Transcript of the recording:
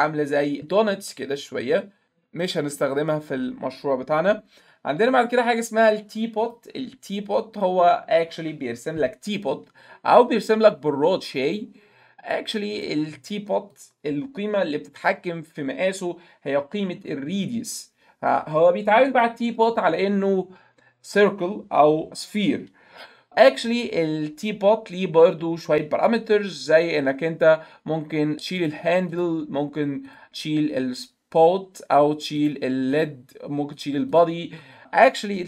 عاملة زي دونتس كده شوية، مش هنستخدمها في المشروع بتاعنا. عندنا بعد كده حاجة اسمها التي بوت. التي بوت هو actually بيرسم لك تي بوت أو بيرسم لك براد شاي. actually التي بوت القيمة اللي بتتحكم في مقاسه هي قيمة الريديوس. هو بيتعامل مع التي بوت على إنه سيركل أو سفير. actually التي بوت ليه برضو شوية بارامترز، زي إنك أنت ممكن تشيل الهاندل، ممكن تشيل السبوت أو تشيل الليد، ممكن تشيل البادي. actually